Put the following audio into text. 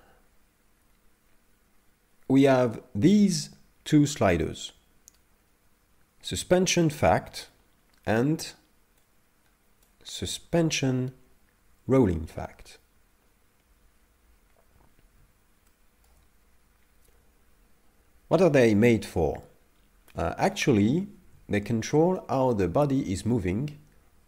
we have these two sliders, suspension fact and suspension rolling fact. What are they made for? Actually, they control how the body is moving